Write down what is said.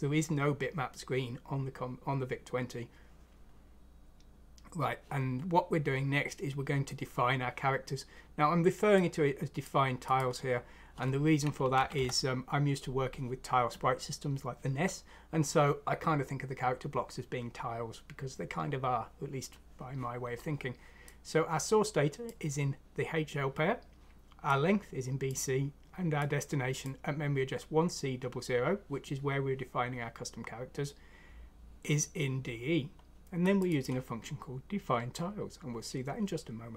There is no bitmap screen on the VIC-20. Right, and what we're doing next is we're going to define our characters. Now I'm referring to it as define tiles here, and the reason for that is I'm used to working with tile sprite systems like the NES, and so I kind of think of the character blocks as being tiles because they kind of are, at least by my way of thinking. So our source data is in the HL pair, our length is in BC, and our destination at memory address 1C00, which is where we're defining our custom characters, is in DE. And then we're using a function called define tiles, and we'll see that in just a moment.